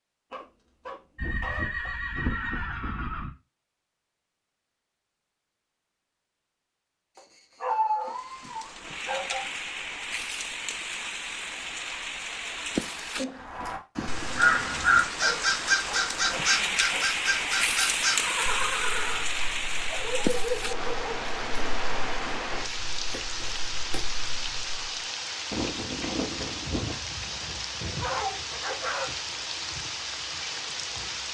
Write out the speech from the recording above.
(no speech)